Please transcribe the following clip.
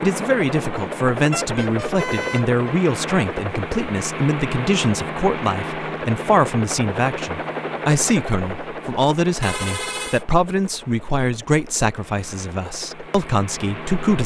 It is very difficult for events to be reflected in their real strength and completeness amid the conditions of court life and far from the scene of action. I see, Colonel, from all that is happening, that Providence requires great sacrifices of us. Bolkonsky took